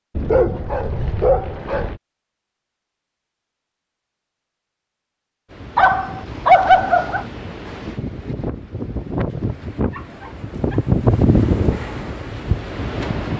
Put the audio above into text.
(no speech)